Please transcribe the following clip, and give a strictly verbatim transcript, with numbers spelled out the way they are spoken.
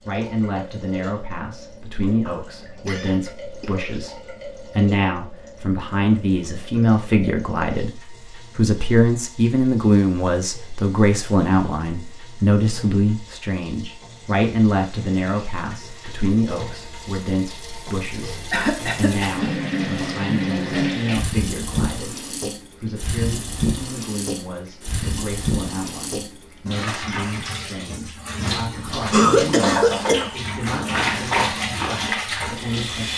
Right and left of the narrow pass between the oaks were dense bushes, and now, from behind these, a female figure glided, whose appearance, even in the gloom, was, though graceful in outline, noticeably strange. Right and left of the narrow pass between the oaks were dense bushes, and now, from behind these, a female figure glided, whose appearance, even in the gloom, was, though graceful in outline, noticeably strange. Across the window,